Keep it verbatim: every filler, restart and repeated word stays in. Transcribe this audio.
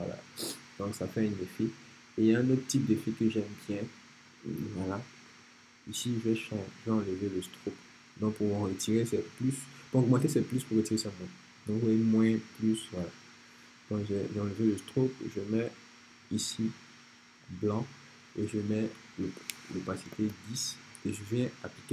Voilà. Donc ça fait un effet. Et il y a un autre type d'effet que j'aime bien. Voilà. Ici, je vais, changer, je vais enlever le stroke. Donc pour en retirer, c'est plus. Pour augmenter, c'est plus, pour retirer, c'est moins. Donc vous voyez, moins, plus, voilà. Donc j'ai enlevé le stroke, je mets ici blanc et je mets l'opacité dix et je viens appliquer